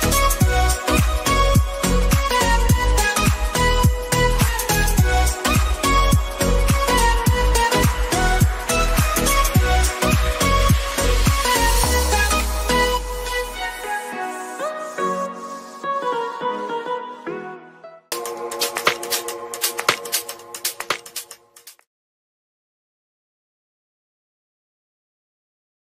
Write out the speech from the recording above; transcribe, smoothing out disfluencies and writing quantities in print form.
(no speech)